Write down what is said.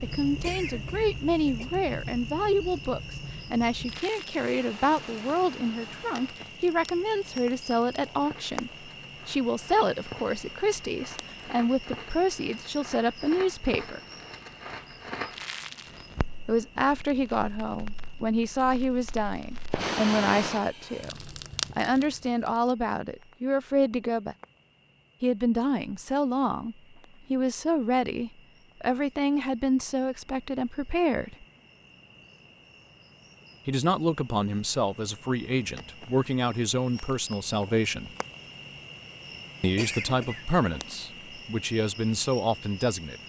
It contains a great many rare and valuable books, and as she can't carry it about the world in her trunk, he recommends her to sell it at auction. She will sell it, of course, at Christie's, and with the proceeds she'll set up a newspaper." It was after he got home, when he saw he was dying, and when I saw it too. I understand all about it. You were afraid to go back. He had been dying so long. He was so ready. Everything had been so expected and prepared. He does not look upon himself as a free agent, working out his own personal salvation. He is the type of permanence, which he has been so often designated.